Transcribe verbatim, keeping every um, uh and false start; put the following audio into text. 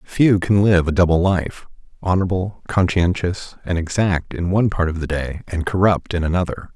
Few can live a double life, honorable, conscientious, and exact in one part of the day and corrupt in another.